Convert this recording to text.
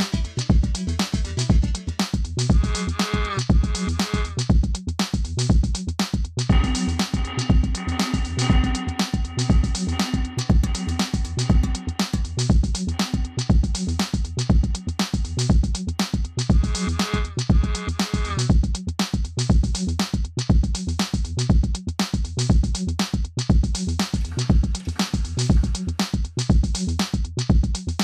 (no speech)